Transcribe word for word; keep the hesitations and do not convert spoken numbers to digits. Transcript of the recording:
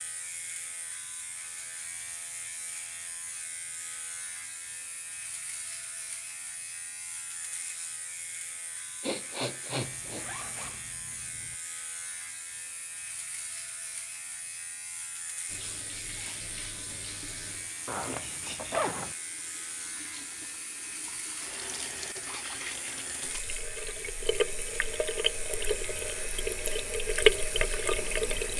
(no speech)